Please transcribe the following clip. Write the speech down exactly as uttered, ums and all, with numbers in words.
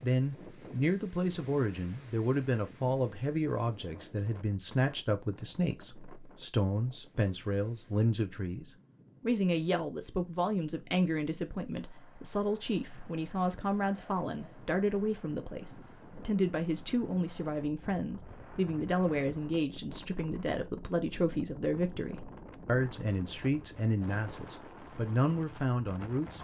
Then, near the place of origin, there would have been a fall of heavier objects that had been snatched up with the snakes: stones, fence rails, limbs of trees. Raising a yell that spoke volumes of anger and disappointment, the subtle chief, when he saw his comrades fallen, darted away from the place, attended by his two only surviving friends, leaving the Delawares engaged in stripping the dead of the bloody trophies of their victory. And in streets and in masses, but none were found on roofs,